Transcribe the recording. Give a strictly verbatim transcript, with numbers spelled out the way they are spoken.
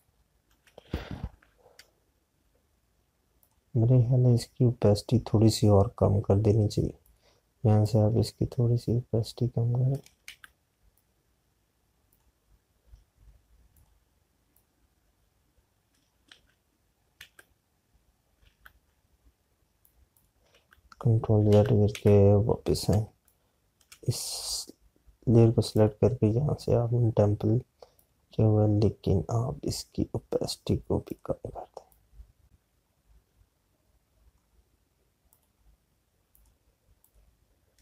मेरे ख्याल है इसकी ओपेसिटी थोड़ी सी और कम कर देनी चाहिए। यहाँ से आप इसकी थोड़ी सी ओपेसिटी कम करें। कंट्रोल जेड करके वापस आए, इस लेयर को सिलेक्ट करके यहाँ से आप टेम्पल क्या हुआ, लेकिन आप इसकी ओपेसिटी को भी कम कर दें।